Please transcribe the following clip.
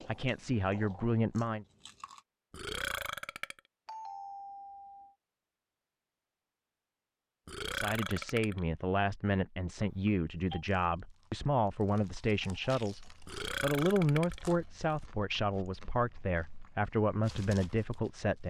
I can't see how your brilliant mind... decided to save me at the last minute and sent you to do the job. Too small for one of the station shuttles, but a little Northport-Southport shuttle was parked there after what must have been a difficult set day.